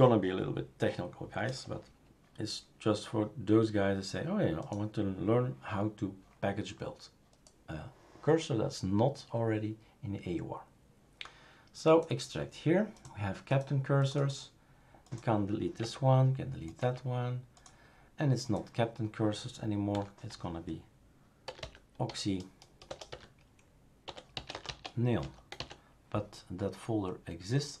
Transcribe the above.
gonna be a little bit technical, guys, but it's just for those guys that say, oh, you know, I want to learn how to package build a cursor that's not already in the AUR. So extract here, we have Captain cursors. We can't delete this one, can delete that one, and it's not Captain cursors anymore. It's gonna be Oxy Neon, but that folder exists